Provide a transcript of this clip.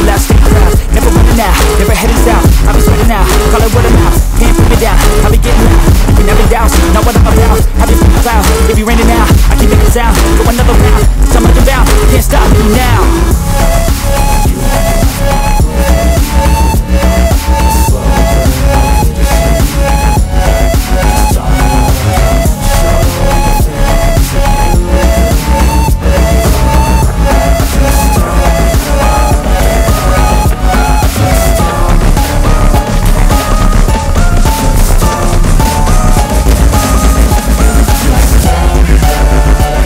everlasting craft. Never running out, never heading south. I'll be spreading out, call it word of mouth. Can't put me down, I'll be getting loud. You can never doubt, know what I'm about. Have you from the cloud, if you raining out, I keep making sound. Go another round, I'm looking down, can't stop me now.